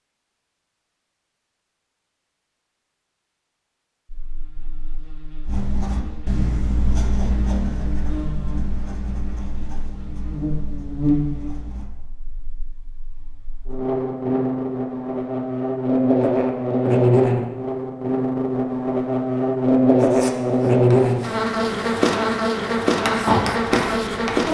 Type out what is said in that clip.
(no speech)